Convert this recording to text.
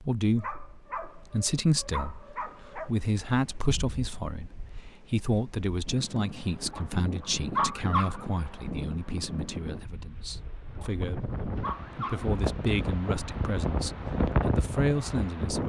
will do, and sitting still, with his hat pushed off his forehead, he thought that it was just like Heat's confounded cheek to carry off quietly the only piece of material evidence. Figure before this big and rustic presence had the frail slenderness of